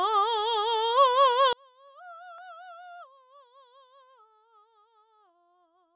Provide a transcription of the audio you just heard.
(no speech)